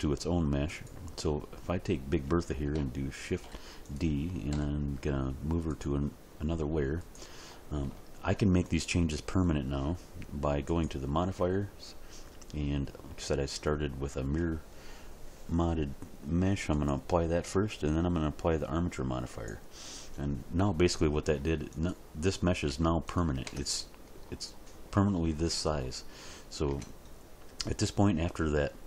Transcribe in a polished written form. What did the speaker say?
to its own mesh. So if I take Big Bertha here and do Shift D, and I'm gonna move her to another layer, I can make these changes permanent now by going to the modifiers, and like I said, I started with a mirror modded mesh. I'm going to apply that first, and then I'm going to apply the armature modifier. And now basically what that did, this mesh is now permanent. It's permanently this size. So at this point, after that